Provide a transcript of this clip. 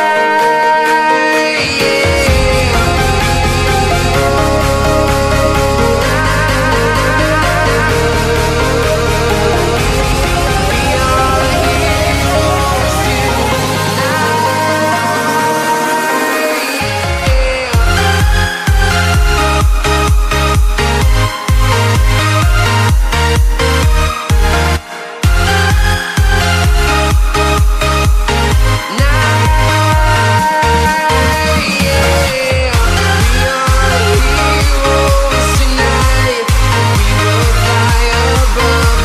(no speech)